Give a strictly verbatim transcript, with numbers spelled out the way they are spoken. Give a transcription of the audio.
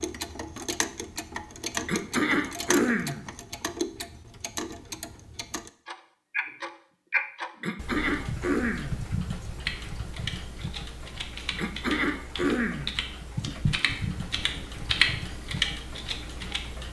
(no speech)